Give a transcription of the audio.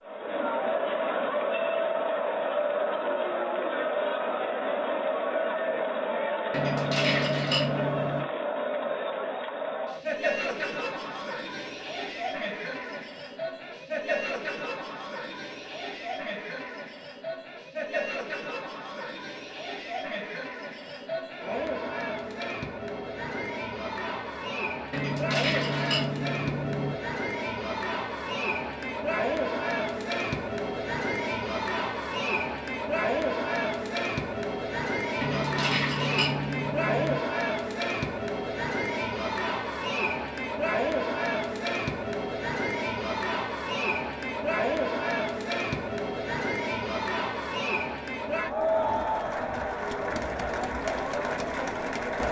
(no speech)